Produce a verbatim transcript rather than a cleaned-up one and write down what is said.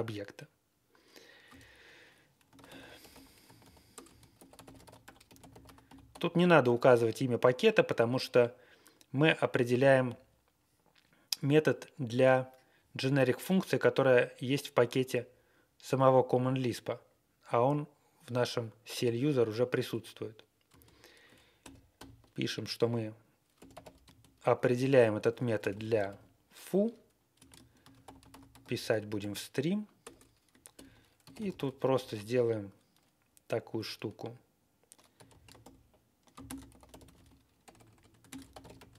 об'єкти. Тут не надо указывать имя пакета, потому что мы определяем метод для generic функции, которая есть в пакете самого Common Lisp, а он в нашем CLuser уже присутствует. Пишем, что мы определяем этот метод для foo, писать будем в стрим, и тут просто сделаем такую штуку.